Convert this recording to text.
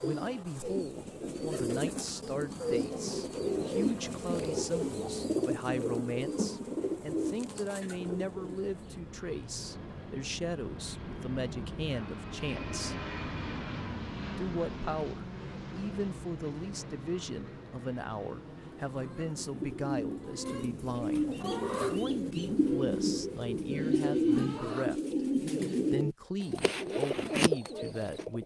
When I behold on the night-starred face huge cloudy symbols of a high romance, and think that I may never live to trace their shadows with the magic hand of chance. Through what power, even for the least division of an hour, have I been so beguiled as to be blind? One deep bliss thine ear hath been bereft, then cleave, O cleave to that which